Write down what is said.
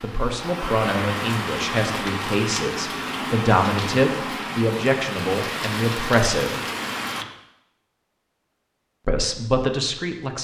The personal pronoun in English has three cases: the dominative, the objectionable, and the oppressive. But the discrete